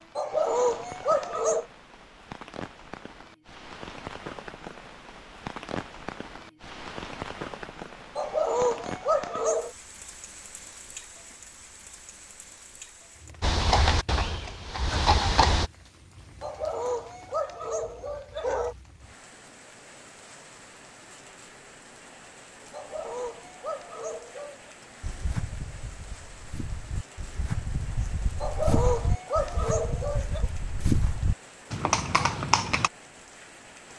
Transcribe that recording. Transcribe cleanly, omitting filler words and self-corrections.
(no speech)